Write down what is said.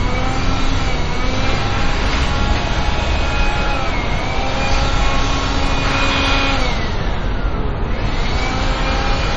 (no speech)